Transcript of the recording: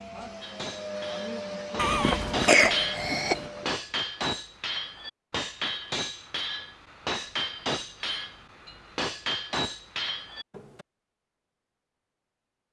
(no speech)